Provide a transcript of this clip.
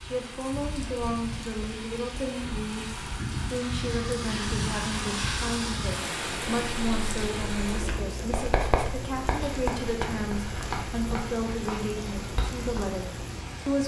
She had formerly belonged to the Littleton Reeves, whom she represented having been kind to her, much more so than her mistress. The captain agreed to the terms and fulfilled his engagement to the letter. He was